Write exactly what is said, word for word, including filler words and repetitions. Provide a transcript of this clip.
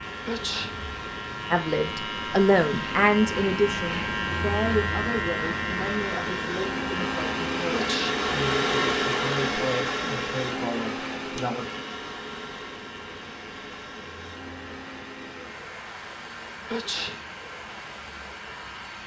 which have lived alone. And in addition, there in other ways, many of his late consulting work. Mm, it is very correct. It's very correct. That which